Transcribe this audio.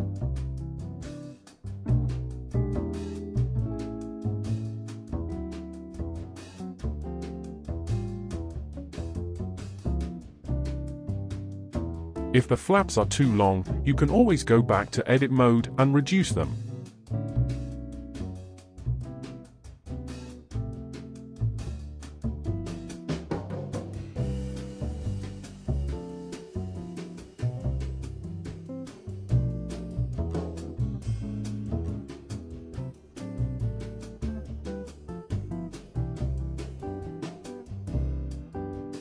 If the flaps are too long, you can always go back to edit mode and reduce them.